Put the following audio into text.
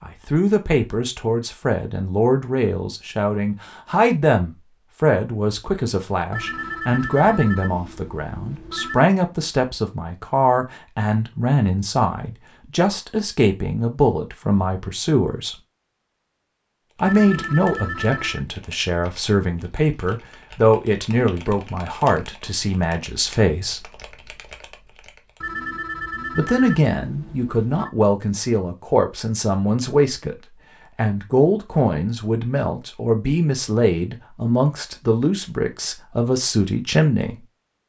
I threw the papers towards Fred and Lord Ralles, shouting, "Hide them!" Fred was quick as a flash, and grabbing them off the ground, sprang up the steps of my car and ran inside, just escaping a bullet from my pursuers. I made no objection to the sheriff serving the paper, though it nearly broke my heart to see Madge's face. But then again, you could not well conceal a corpse in someone's waistcoat, and gold coins would melt or be mislaid amongst the loose bricks of a sooty chimney.